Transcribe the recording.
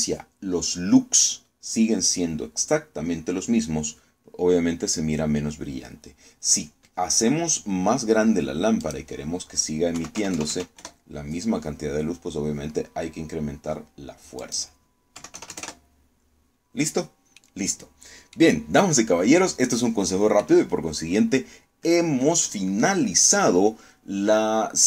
los looks siguen siendo exactamente los mismos, obviamente se mira menos brillante. Si hacemos más grande la lámpara y queremos que siga emitiéndose la misma cantidad de luz, pues obviamente hay que incrementar la fuerza. ¿Listo? Listo. Bien, damas y caballeros, este es un consejo rápido y por consiguiente hemos finalizado la